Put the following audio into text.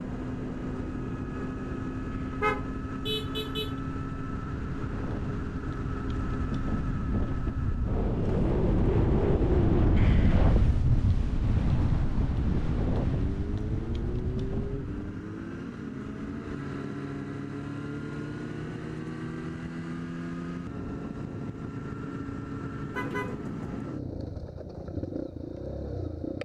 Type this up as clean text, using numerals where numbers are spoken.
(no speech)